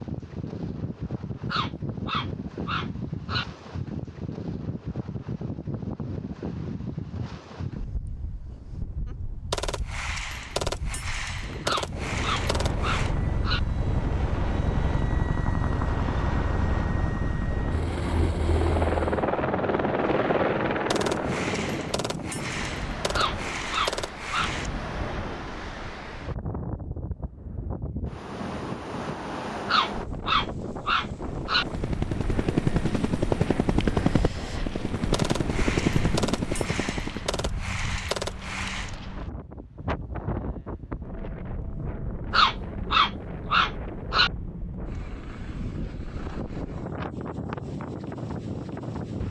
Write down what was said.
(no speech)